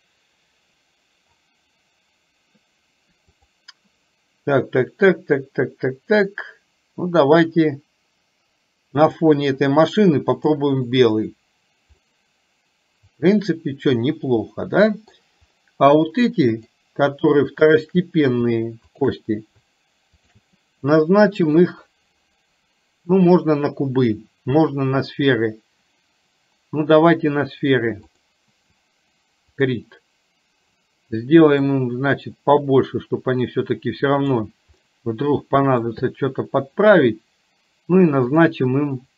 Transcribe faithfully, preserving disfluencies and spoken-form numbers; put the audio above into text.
Так, так, так, так, так, так, так. Ну, давайте на фоне этой машины попробуем белый. В принципе, что, неплохо, да? А вот эти, которые второстепенные кости, назначим их, ну, можно на кубы, можно на сферы. Ну, давайте на сферы. Крит. Сделаем им, значит, побольше, чтобы они все-таки все равно вдруг понадобится что-то подправить. Ну и назначим им